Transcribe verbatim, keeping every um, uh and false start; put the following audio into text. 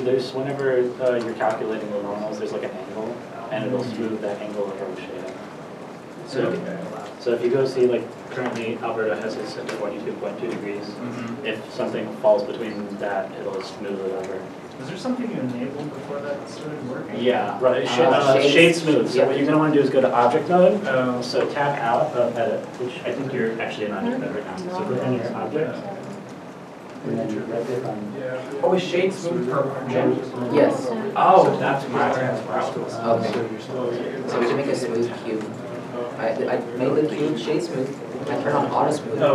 There's whenever uh, you're calculating the normals, there's like an angle, and it'll smooth that angle of Rochet. So, so if you go see, like currently Alberta has it set to forty-two point two degrees. Mm-hmm. If something falls between that, it'll smooth it over. Was there something you enabled before that started working? Yeah, right. Shade, uh, shade, shade smooth. So yeah. What you're going to want to do is go to Object Mode. Um, so tap out of Edit, which I think you're actually in Object Mode right now. So go in your Object. And then you're right there on. Yeah. Oh, is shade smooth per project? Yes. Oh, that's my transfer. Okay. So we can make a smooth cube. I, I made the cube shade smooth. I turn on auto smooth.